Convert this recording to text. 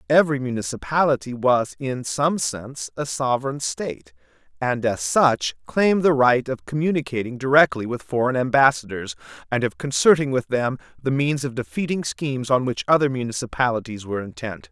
Every municipality was, in some sense, a sovereign state, and as such claimed the right of communicating directly with foreign ambassadors and of concerting with them the means of defeating schemes on which other municipalities were intent.